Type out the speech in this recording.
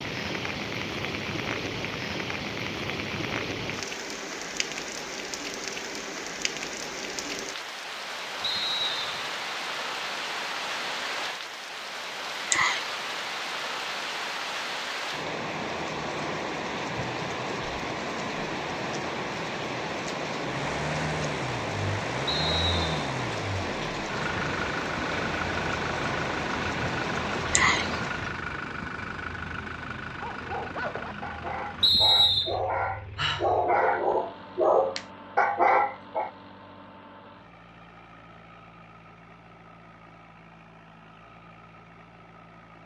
(no speech)